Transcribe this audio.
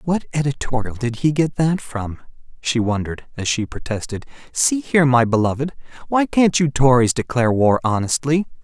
What editorial did he get that from? She wondered as she protested. See here, my beloved, why can't you Tories declare war honestly?